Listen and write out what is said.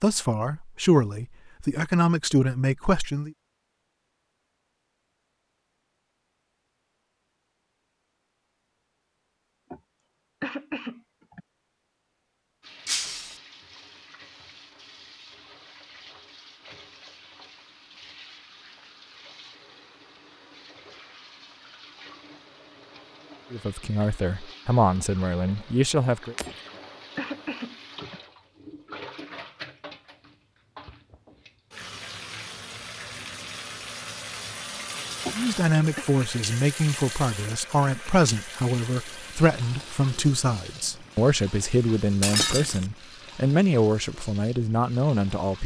Thus far, surely, the economic student may question the of King Arthur. "Come on," said Merlin, "you shall have great..." These dynamic forces making for progress are at present, however, threatened from two sides. Worship is hid within man's person, and many a worshipful knight is not known unto all people.